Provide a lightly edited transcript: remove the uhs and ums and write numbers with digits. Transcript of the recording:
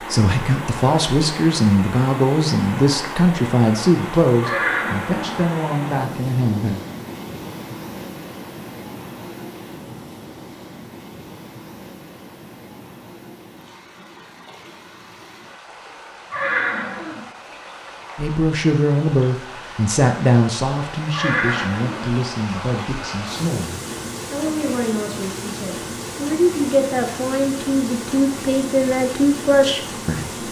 So I got the false whiskers and the goggles and this countrified suit of clothes and fetched them along back in a handbag. April sugar on the berth and sat down soft and sheepish and went to listen to Bud Dixon snore. Tell me, Rhinoceros, he said, where did you get that fine tube of toothpaste and that toothbrush?